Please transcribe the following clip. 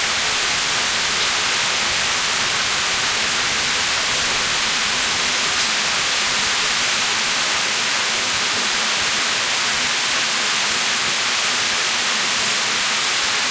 (no speech)